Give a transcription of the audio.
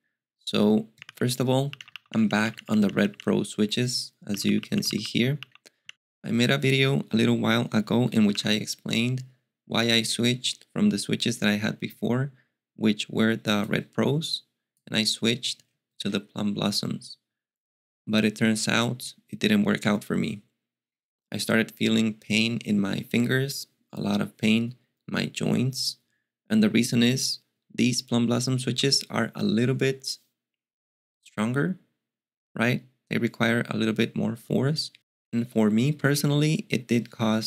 So first of all, I'm back on the Red Pro switches, as you can see here. I made a video a little while ago in which I explained why I switched from the switches that I had before, which were the Red Pros, and I switched to the Plum Blossoms. But it turns out it didn't work out for me. I started feeling pain in my fingers, a lot of pain in my joints, and the reason is these Plum Blossom switches are a little bit stronger, right? They require a little bit more force, and for me personally, it did cause